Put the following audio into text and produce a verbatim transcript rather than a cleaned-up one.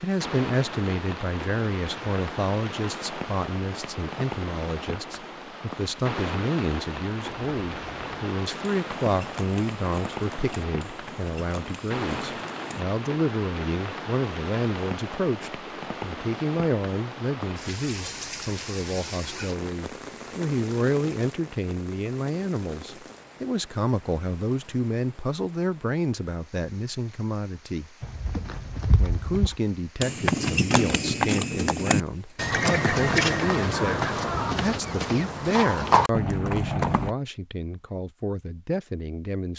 It has been estimated by various ornithologists, botanists, and entomologists that the stump is millions of years old. It was three o'clock when we donks were picketed and allowed to graze. While deliberating, one of the landlords approached, and taking my arm, led me to his comfortable hostelry, where he royally entertained me and my animals. It was comical how those two men puzzled their brains about that missing commodity. When Coonskin detected some meal stamped in the ground, Todd pointed at me and said, "That's the thief there." The inauguration in Washington called forth a deafening demonstration.